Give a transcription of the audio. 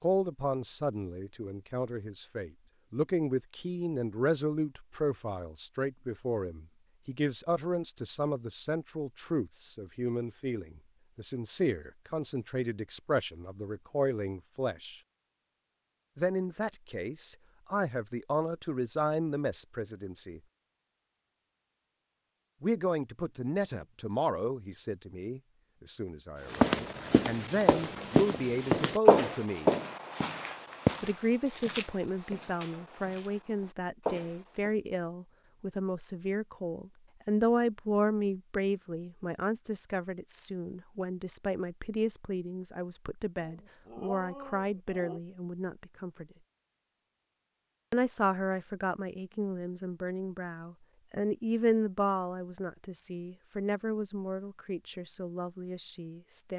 called upon suddenly to encounter his fate. Looking with keen and resolute profile straight before him, he gives utterance to some of the central truths of human feeling, the sincere, concentrated expression of the recoiling flesh. "Then in that case, I have the honor to resign the mess presidency. We're going to put the net up tomorrow," he said to me, as soon as I arrived, "and then you'll be able to bowl to me." But a grievous disappointment befell me, for I awakened that day very ill with a most severe cold, and though I bore me bravely, my aunts discovered it soon, when, despite my piteous pleadings, I was put to bed, where I cried bitterly and would not be comforted. When I saw her, I forgot my aching limbs and burning brow, and even the ball I was not to see, for never was mortal creature so lovely as she,